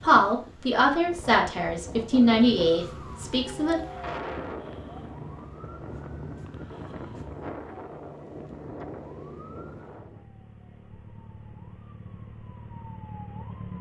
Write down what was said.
Paul, the author of Satires 1598, speaks of the